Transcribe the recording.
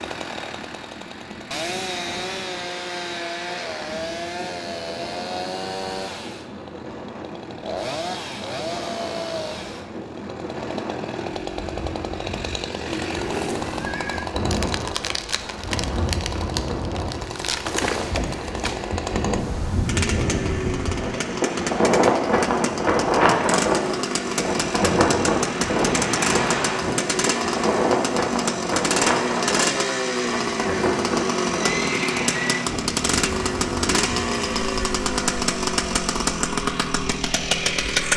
(no speech)